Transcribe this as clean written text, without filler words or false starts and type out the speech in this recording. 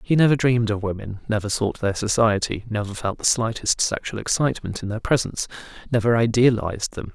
He never dreamed of women, never sought their society, never felt the slightest sexual excitement in their presence, never idealized them,